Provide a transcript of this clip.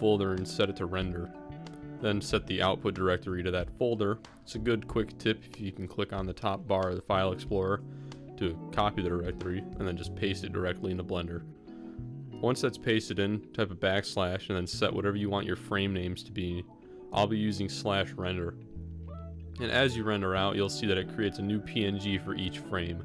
folder and set it to render. Then set the output directory to that folder. It's a good quick tip if you can click on the top bar of the File Explorer to copy the directory and then just paste it directly into Blender. Once that's pasted in, type a backslash and then set whatever you want your frame names to be. I'll be using /render. And as you render out, you'll see that it creates a new PNG for each frame.